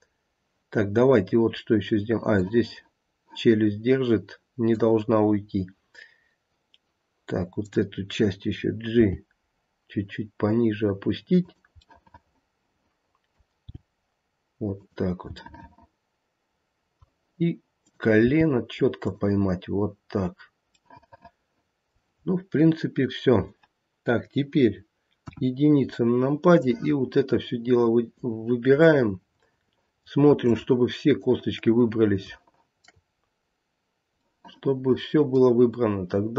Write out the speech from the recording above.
Так, давайте вот что еще сделаем. Здесь челюсть держит, не должна уйти. Так, вот эту часть еще G чуть-чуть пониже опустить. Вот так вот. И колено четко поймать. Вот так. Ну, в принципе, все. Так, теперь единица на нампаде. И вот это все дело выбираем. Смотрим, чтобы все косточки выбрались. Чтобы все было выбрано. Тогда